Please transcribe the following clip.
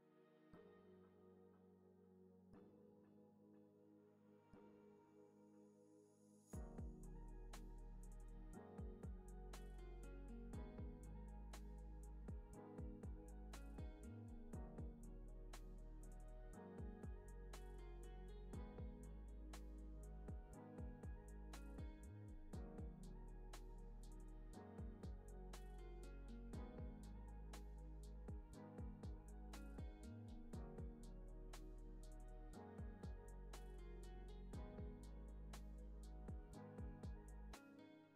(no speech)